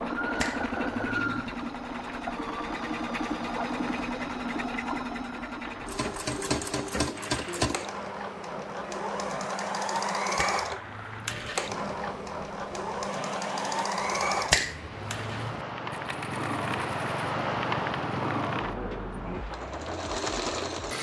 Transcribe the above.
(no speech)